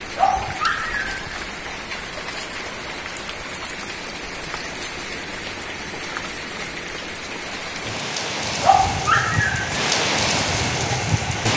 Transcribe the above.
(no speech)